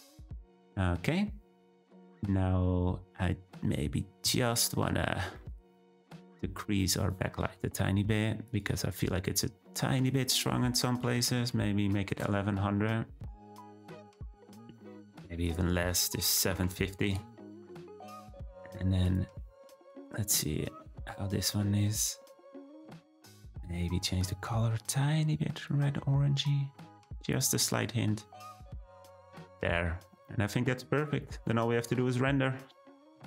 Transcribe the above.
Okay. Now I maybe just wanna decrease our backlight a tiny bit because I feel like it's a tiny bit strong in some places. Maybe make it 1100. Maybe even less, just 750. And then let's see how this one is. Maybe change the color a tiny bit red orangey. Just a slight hint. There. And I think that's perfect. Then all we have to do is render.